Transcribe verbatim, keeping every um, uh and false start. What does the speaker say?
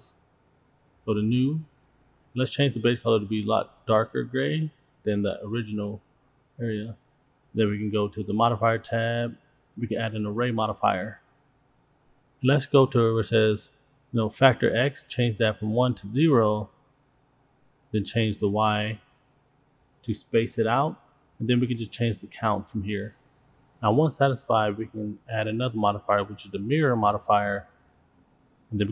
So the new, let's change the base color to be a lot darker gray than the original area. Then we can go to the modifier tab. We can add an array modifier. Let's go to where it says, you know, factor X, change that from one to zero, then change the Y to space it out, and then we can just change the count from here. Now once satisfied, we can add another modifier, which is the mirror modifier, and then